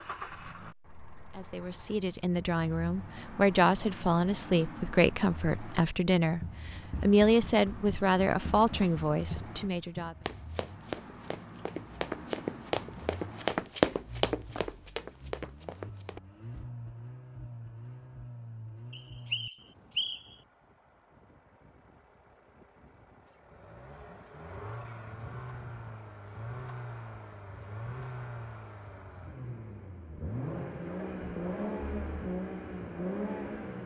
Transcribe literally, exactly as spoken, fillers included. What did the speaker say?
As they were seated in the drawing room, where Jos had fallen asleep with great comfort after dinner, Amelia said with rather a faltering voice to Major Dobbin,